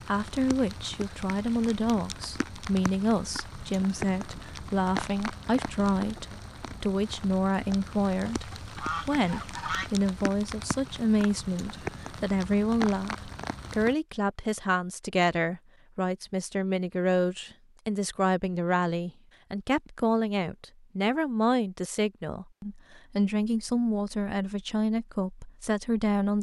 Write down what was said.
After which you try them on the dogs, meaning us, Jim said, laughing. I've tried. To which Nora inquired, when? In a voice of such amazement that everyone laughed. Curly clapped his hands together, writes Mr. Minnigerode in describing the rally, and kept calling out, never mind the signal, and drinking some water out of a china cup, set her down on